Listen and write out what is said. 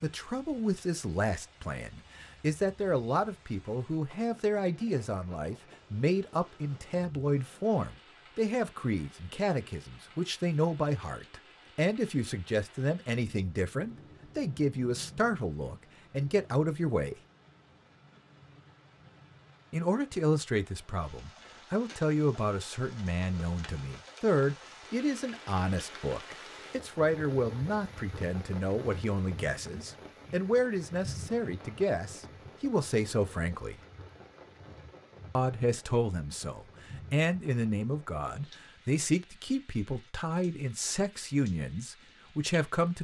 The trouble with this last plan is that there are a lot of people who have their ideas on life made up in tabloid form. They have creeds and catechisms, which they know by heart. And if you suggest to them anything different, they give you a startled look and get out of your way. In order to illustrate this problem, I will tell you about a certain man known to me. Third, it is an honest book. Its writer will not pretend to know what he only guesses, and where it is necessary to guess, he will say so frankly. God has told them so, and in the name of God, they seek to keep people tied in sex unions which have come to